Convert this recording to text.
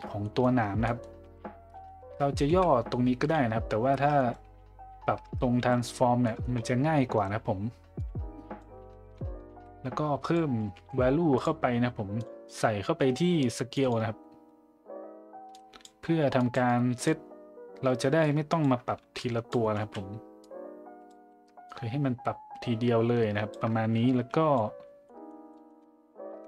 ของตัวหนามนะครับเราจะย่อตรงนี้ก็ได้นะครับแต่ว่าถ้าปรับตรง transform เนี่ยมันจะง่ายกว่านะครับผมแล้วก็เพิ่ม value เข้าไปนะผมใส่เข้าไปที่ scale นะครับเพื่อทำการเซตเราจะได้ไม่ต้องมาปรับทีละตัวนะครับผมเคยให้มันปรับทีเดียวเลยนะครับประมาณนี้แล้วก็